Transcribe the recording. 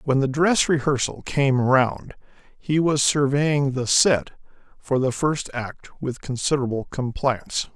When the dress rehearsal came round, he was surveying the set for the first act with considerable compliance.